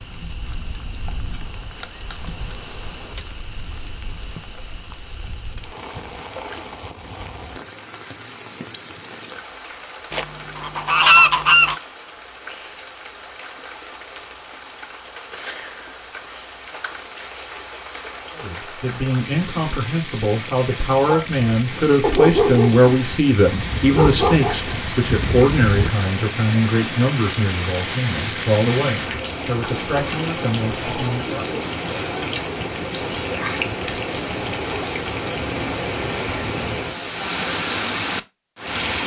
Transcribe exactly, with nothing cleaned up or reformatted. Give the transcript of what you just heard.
It being incomprehensible how the power of man could have placed them where we see them, even the snakes, which at ordinary times are found in great numbers near the volcano, crawled away. There was a striking resemblance between the tribes.